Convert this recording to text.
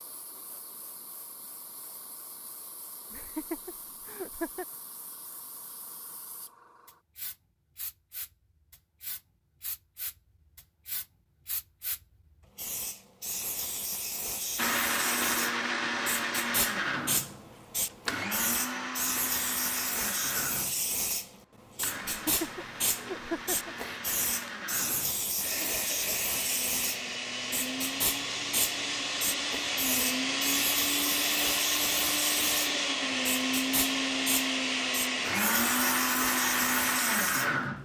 (no speech)